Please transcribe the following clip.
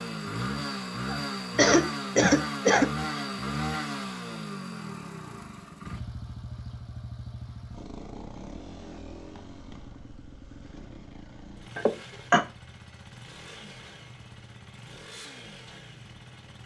(no speech)